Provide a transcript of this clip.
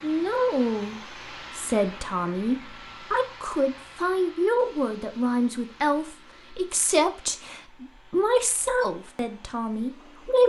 "No," said Tommy. "I could find no word that rhymes with elf except myself," said Tommy.